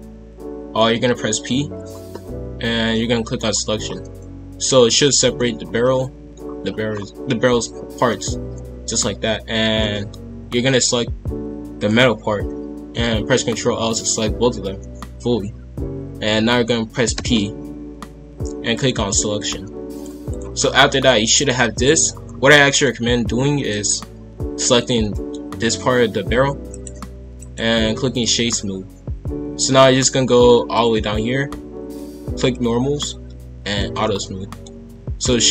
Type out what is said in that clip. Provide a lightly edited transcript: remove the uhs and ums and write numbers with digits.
you're gonna press P and you're gonna click on selection. So it should separate the barrel's parts, just like that. And you're gonna select the metal part and press Ctrl L to select both of them fully. And now you're gonna press P and click on selection. So after that, you should have this. What I actually recommend doing is selecting this part of the barrel and clicking shade smooth. So now you're just gonna go all the way down here, click normals and auto smooth. So it